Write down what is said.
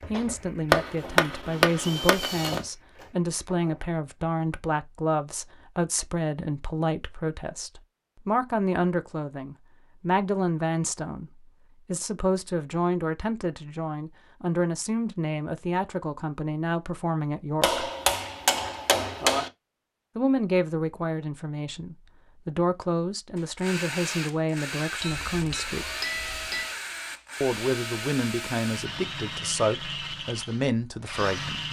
He instantly met the attempt by raising both hands and displaying a pair of darned black gloves outspread in polite protest. Mark on the underclothing, Magdalene Vanstone, is supposed to have joined or attempted to join under an assumed name a theatrical company now performing at York. The woman gave the required information. The door closed, and the stranger hastened away in the direction of Kearney Street. Whether the women became as addicted to soap as the men to the fragment.